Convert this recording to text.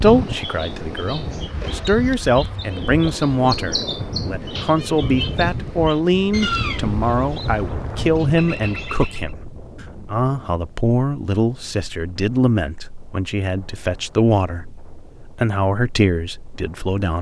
"Hansel," she cried to the girl, "stir yourself and bring some water. Let Hansel be fat or lean, tomorrow I will kill him and cook him." Ah, how the poor little sister did lament when she had to fetch the water, and how her tears did flow down